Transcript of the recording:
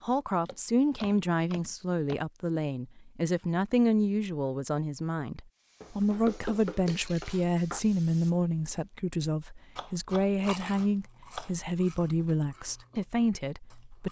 Holcroft soon came driving slowly up the lane, as if nothing unusual was on his mind. On the rug-covered bench where Pierre had seen him in the morning sat Kutúzov, his gray head hanging, his heavy body relaxed. He fainted, but